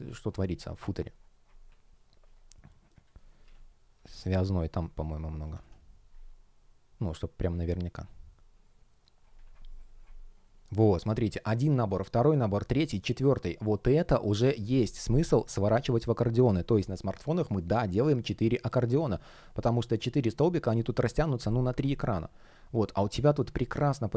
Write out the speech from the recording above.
что творится в футере. Связной там, по-моему, много. Ну, чтобы прям наверняка. Вот, смотрите, один набор, второй набор, третий, четвертый. Вот это уже есть смысл сворачивать в аккордеоны. То есть на смартфонах мы, да, делаем 4 аккордеона, потому что 4 столбика, они тут растянутся, ну, на 3 экрана. Вот, а у тебя тут прекрасно